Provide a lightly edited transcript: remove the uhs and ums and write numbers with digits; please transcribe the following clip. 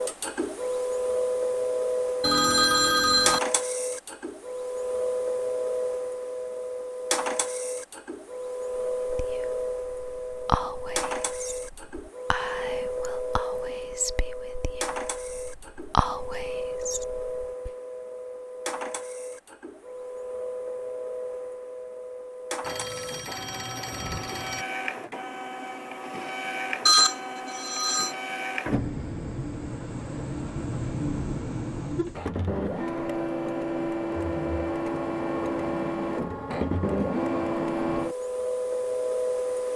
I will always be with you. Always.